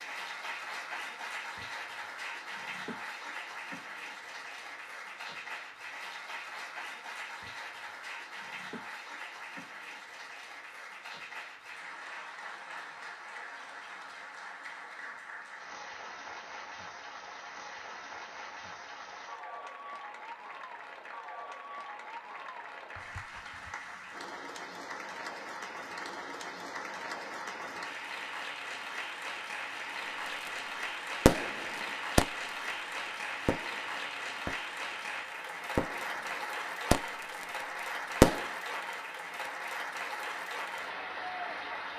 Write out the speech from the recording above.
(no speech)